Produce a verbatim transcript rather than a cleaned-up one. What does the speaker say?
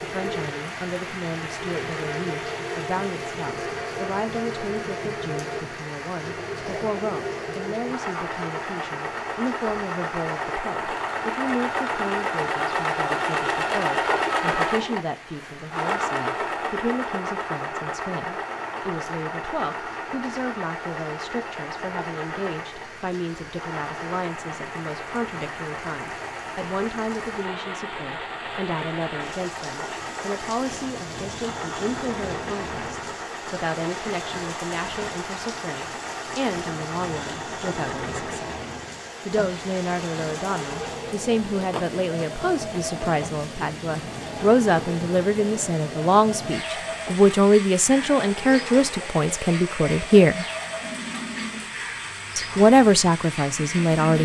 French army, under the command of Stuart de Rosny, a valiant scout, arrived on the twenty-fifth of June, fifteen oh one, before Rome, and there received a communication in the form of a bull of the Pope, which removed the crown of Naples from the head of Frederick the Third, and petitioned that fief of the Holy See between the kings of France and Spain. It was Louis the Twelfth who deserved Machiavelli's strictures for having engaged, by means of diplomatic alliances of the most contradictory kind, at one time with the Venetian support, and at another against them, in a policy of distant and incoherent conquest, without any connection with the national interests of France, and, in the long run, without any success. The Doge Leonardo Loredano, the same who had but lately opposed the surprisal of Padua, rose up and delivered in the Senate a long speech, of which only the essential and characteristic points can be quoted here. Whatever sacrifices he might already